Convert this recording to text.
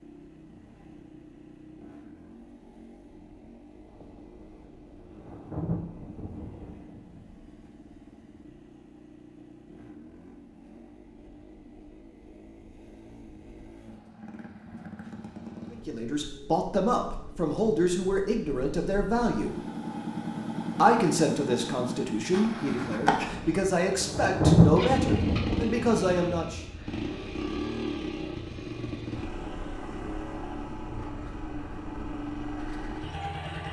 Regulators bought them up from holders who were ignorant of their value. I consent to this Constitution, he declared, because I expect no better, and because I am not sure.